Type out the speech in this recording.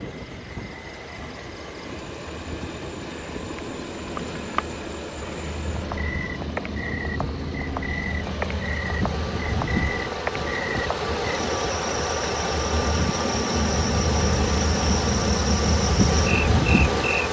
(no speech)